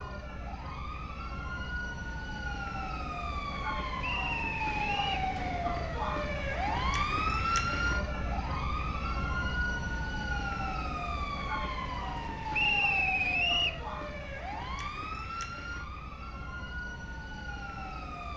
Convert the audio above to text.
(no speech)